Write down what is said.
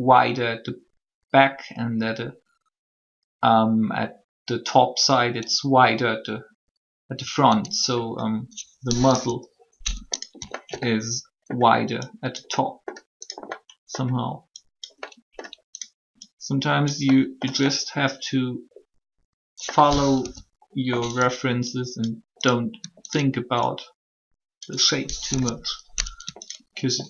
why the back and at the top side it's wider at the front, so the muzzle is wider at the top somehow. Sometimes you just have to follow your references and don't think about the shape too much, because